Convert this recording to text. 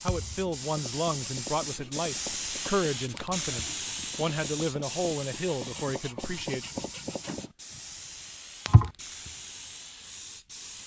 how it filled one's lungs and brought with it life, courage, and confidence. One had to live in a hole in a hill before he could appreciate